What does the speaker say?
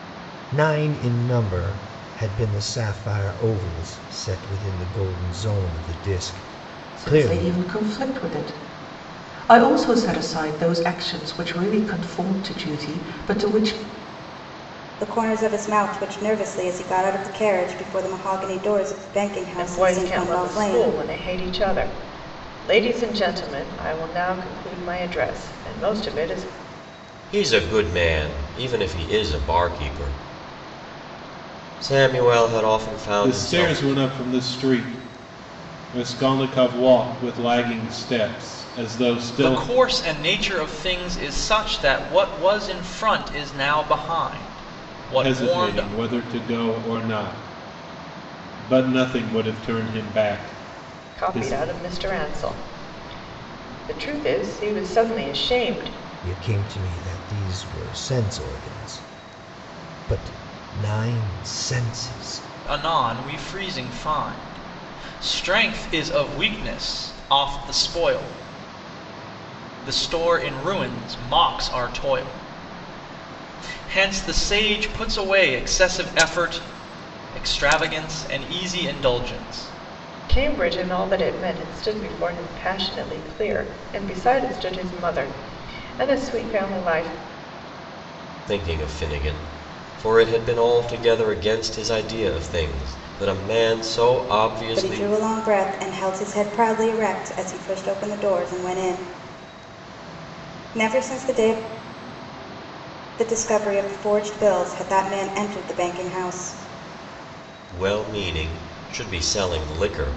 9 in number had been the sapphire ovals set within the golden zone of the disc. Since they even conflict with it. I also set aside those actions which really conform to duty, but to which... The corners of his mouth twitched nervously as he got out of the carriage before the mahogany doors of the banking house in St. Gundolph Lane. Boys can't love a fool when they hate each other. Ladies and gentlemen, I will now conclude my address, and most of it is... He's a good man, even if he is a barkeeper. Samuel had often found himself... The stairs went up from the street. Raskolnikov walked with lagging steps, as though still... The course and nature of things is such that what was in front is now behind. What hesitating whether to go or not. But nothing would have turned him back. Copied out of Mr. Ansell. The truth is, he was suddenly ashamed. It came to me that these were sense organs. But 9 senses. Anon we freezing find. Strength is of weakness, oft the spoil. The store in ruins mocks our toil. Hence the sage puts away excessive effort, extravagance, and easy indulgence. Cambridge and all that it meant had stood before him passionately clear, and beside it stood his mother, and a sweet family life. Thinking of Finnegan, for it had been altogether against his idea of things, that a man so obviously... But he drew a long breath and held his head proudly erect as he pushed open the doors and went in. Never since the day of the discovery of the forged bills had that man entered the banking house. Well-meaning, should be selling liquor.